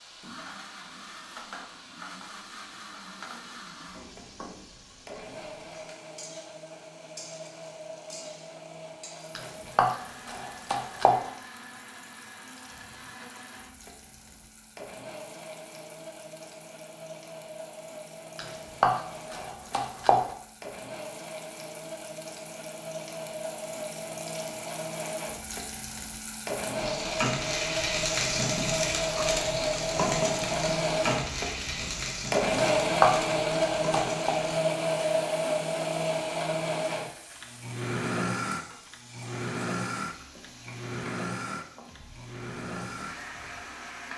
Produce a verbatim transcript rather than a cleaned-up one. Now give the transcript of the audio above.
(no speech)